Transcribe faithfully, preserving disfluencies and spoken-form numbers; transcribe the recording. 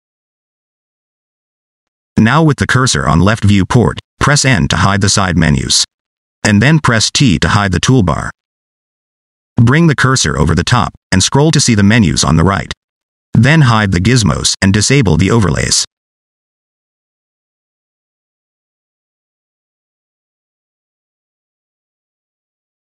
Now with the cursor on left viewport, press N to hide the side menus. And then press T to hide the toolbar. Bring the cursor over the top, and scroll to see the menus on the right. Then hide the gizmos and disable the overlays.